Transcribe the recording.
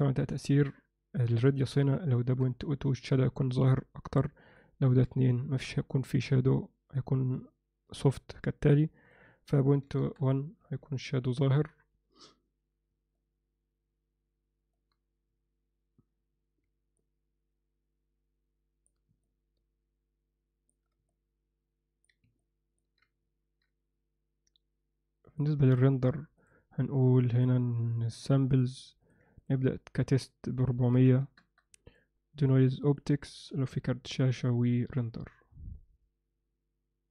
طبعا ده تأثير الراديوس هنا. لو ده 0.02 الشادو هيكون ظاهر اكتر، لو ده 2 مفيش هيكون في شادو، هيكون سوفت كالتالي. ف 0.1 هيكون الشادو ظاهر. بالنسبة للرندر هنقول هنا ان السامبلز نبدأ كتست ب400 دينويز اوبتكس لو في كارت شاشة ورندر.